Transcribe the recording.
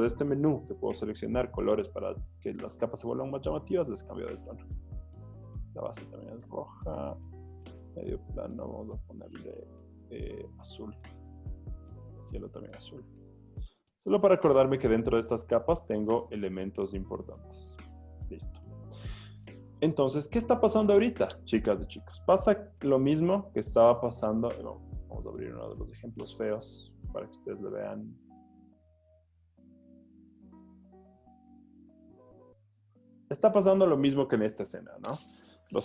De este menú que puedo seleccionar colores para que las capas se vuelvan más llamativas, les cambio de tono. La base también es roja, medio plano, vamos a ponerle azul, cielo también azul. Solo para acordarme que dentro de estas capas tengo elementos importantes. Listo. Entonces, ¿qué está pasando ahorita, chicas y chicos? Pasa lo mismo que estaba pasando. Vamos a abrir uno de los ejemplos feos para que ustedes lo vean. Está pasando lo mismo que en esta escena, ¿no?